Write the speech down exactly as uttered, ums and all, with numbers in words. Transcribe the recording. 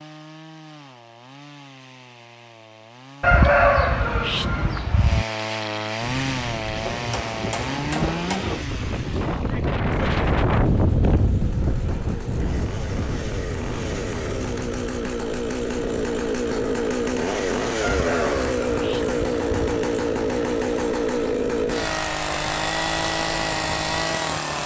(no speech)